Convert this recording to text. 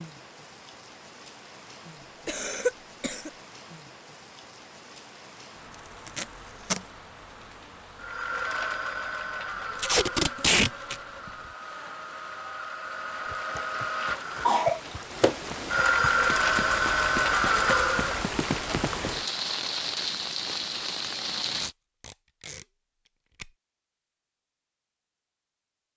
(no speech)